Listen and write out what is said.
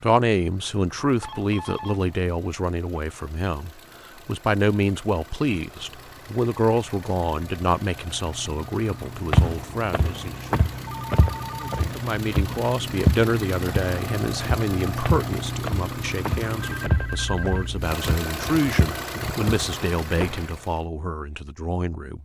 Don Ames, who in truth believed that Lily Dale was running away from him, was by no means well pleased, and when the girls were gone did not make himself so agreeable to his old friend as he should. I think of my meeting Crosby at dinner the other day, and his having the impertinence to come up and shake hands with him, with some words about his own intrusion, when Mrs. Dale begged him to follow her into the drawing room.